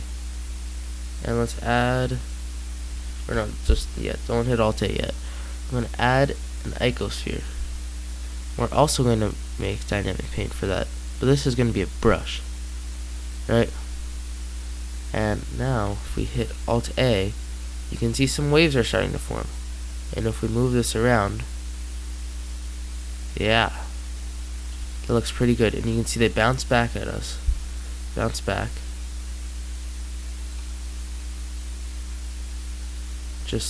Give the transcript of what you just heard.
And let's add, or no, just yet, don't hit Alt A yet. I'm going to add an icosphere. We're also going to make dynamic paint for that, but this is going to be a brush, right? And now if we hit Alt A, you can see some waves are starting to form. And if we move this around, yeah, that looks pretty good. And you can see they bounce back at us. Bounce back. Just